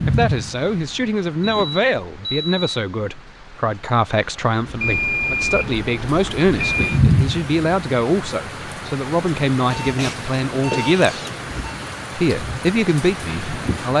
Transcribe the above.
"If that is so, his shooting is of no avail, be it never so good," cried Carfax triumphantly. But Stuteley begged most earnestly that he should be allowed to go also, so that Robin came nigh to giving up the plan altogether. "Here, if you can beat me, I'll